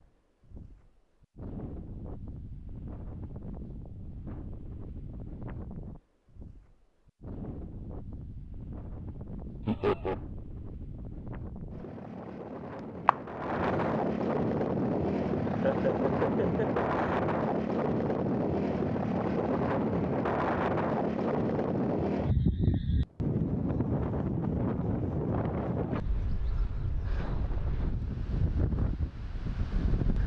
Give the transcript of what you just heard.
(no speech)